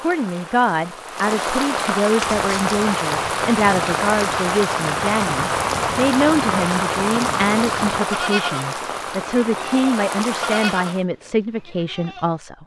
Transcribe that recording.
Accordingly, God, out of pity to those that were in danger, and out of regard to the wisdom of Daniel, made known to him the dream and its interpretation, that so the king might understand by him its signification also.